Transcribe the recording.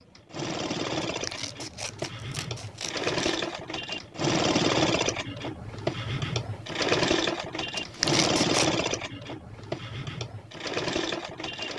(no speech)